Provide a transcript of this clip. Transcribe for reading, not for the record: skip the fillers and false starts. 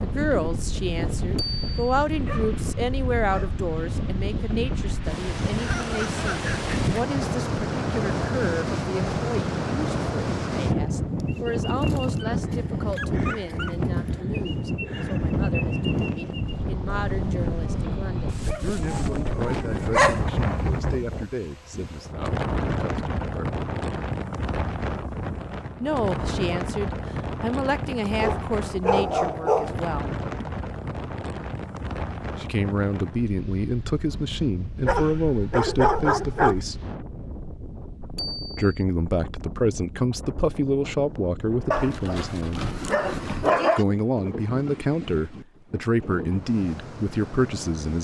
The girls, she answered, go out in groups anywhere out of doors and make a nature study of anything they see. What is this particular curve of the employee used for? I asked, for it is almost less difficult to win than not to lose, so my mother has told me, in modern journalistic London. You're never going to ride that dreadful machine for us day after day, said Miss Allen. No, she answered. I'm electing a half course in nature work as well. She came round obediently and took his machine, and for a moment they stood face to face. Jerking them back to the present comes the puffy little shop walker with a paper in his hand. Going along behind the counter, a draper indeed, with your purchases in his